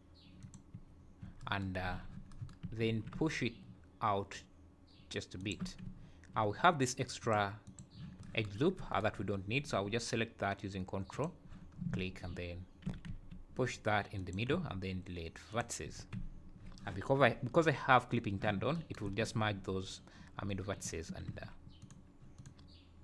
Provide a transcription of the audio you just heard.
and then push it out just a bit. We have this extra edge loop that we don't need, so I will just select that using Control, click, and then push that in the middle, and then delete vertices. And because I have clipping turned on, it will just merge those middle vertices, and